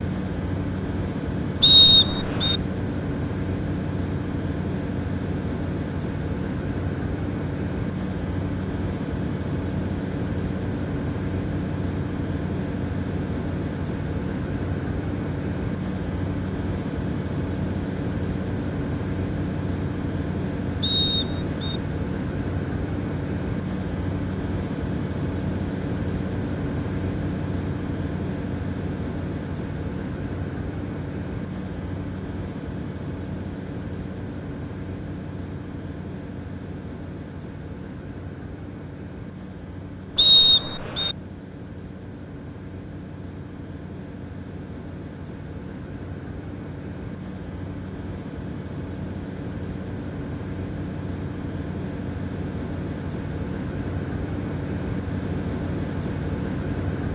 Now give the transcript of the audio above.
(no speech)